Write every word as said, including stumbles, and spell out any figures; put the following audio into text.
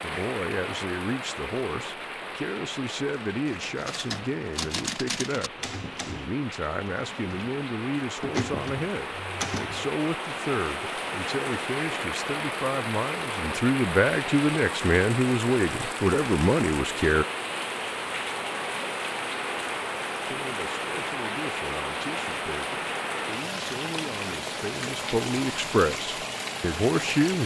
The boy, as they reached the horse, carelessly said that he had shot some game and would pick it up, in the meantime asking the men to lead his horse on ahead. And so with the third, until he finished his thirty-five miles and threw the bag to the next man who was waiting, whatever money was carried. A special edition on tissue paper, released only on this famous Pony Express. His horseshoe